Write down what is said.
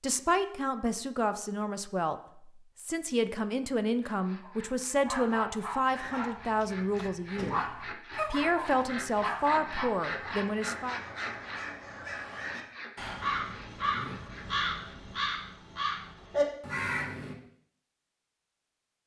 Despite Count Besugov's enormous wealth, since he had come into an income which was said to amount to 500,000 rubles a year, Pierre felt himself far poorer than when his father...